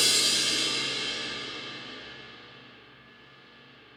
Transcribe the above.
(no speech)